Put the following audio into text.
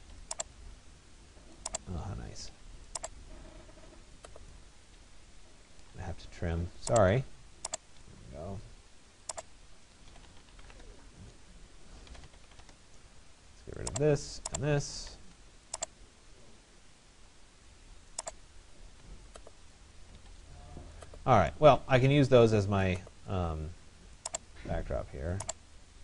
Oh, how nice. I have to trim. Sorry. There we go. Let's get rid of this and this. All right. Well, I can use those as my backdrop here.